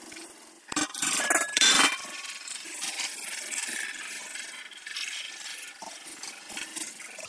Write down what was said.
(no speech)